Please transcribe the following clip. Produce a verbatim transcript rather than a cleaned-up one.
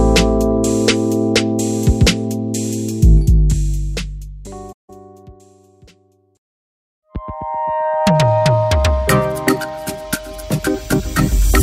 (no speech)